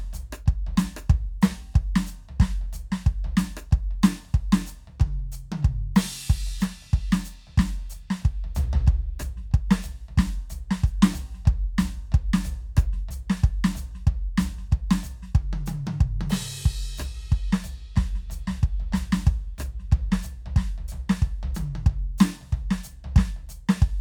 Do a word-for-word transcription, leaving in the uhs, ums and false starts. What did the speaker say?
(no speech)